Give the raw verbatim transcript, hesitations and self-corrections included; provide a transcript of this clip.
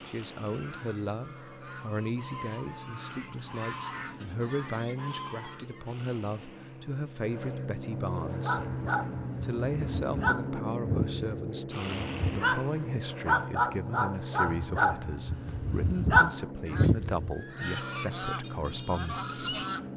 She has owned her love, her uneasy days and sleepless nights, and her revenge grafted upon her love to her favourite Betty Barnes, to lay herself in the power of her servant's time. The following history is given in a series of letters, written principally in a double, yet separate correspondence.